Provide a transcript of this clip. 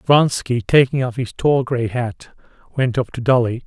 Vronsky, taking off his tall grey hat, went up to Dolly.